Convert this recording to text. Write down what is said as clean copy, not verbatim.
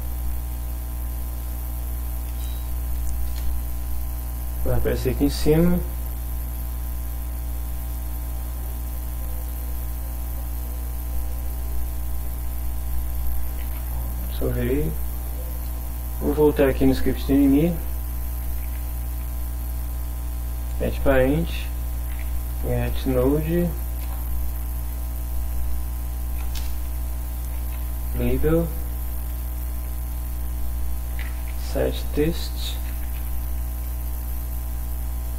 Vai aparecer aqui em cima. Salvei. Vou voltar aqui no script do inimigo. Add parent. React node. Label. Set text.